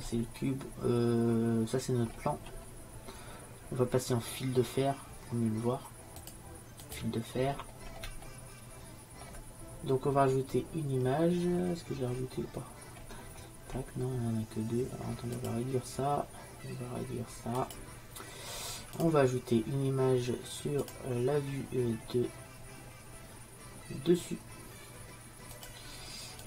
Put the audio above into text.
C'est le cube. Ça c'est notre plan. On va passer en fil de fer pour mieux le voir. Fil de fer. Donc on va rajouter une image. Est-ce que j'ai rajouté ou pas? Tac, non, il n'y en a que 2. Alors attendez, on va réduire ça. On va réduire ça. On va ajouter une image sur la vue de dessus.